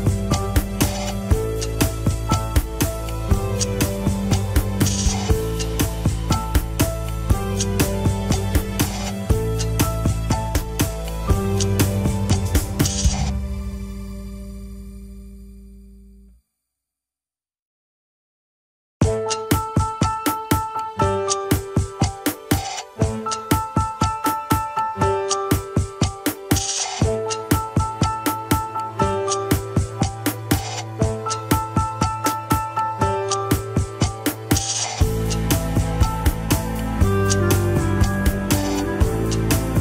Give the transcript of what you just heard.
(no speech)